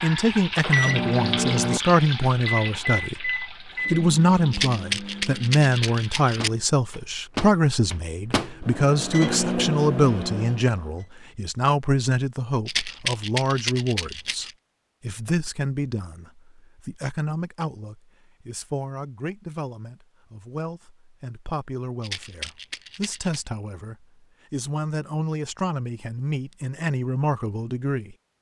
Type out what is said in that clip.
In taking economic wants as the starting point of our study, it was not implied that men were entirely selfish. Progress is made because to exceptional ability in general is now presented the hope of large rewards. If this can be done, the economic outlook is for a great development of wealth and popular welfare. This test, however, is one that only astronomy can meet in any remarkable degree.